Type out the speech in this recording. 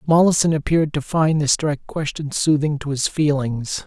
Mollison appeared to find this direct question soothing to his feelings.